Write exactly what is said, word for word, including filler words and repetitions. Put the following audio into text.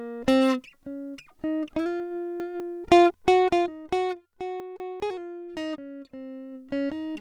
(no speech)